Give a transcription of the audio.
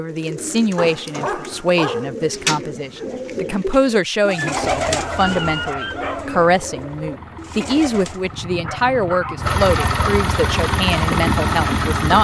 over the insinuation and persuasion of this composition, the composer showing himself in a fundamentally caressing mood. The ease with which the entire work is floated proves that Chopin in mental health was not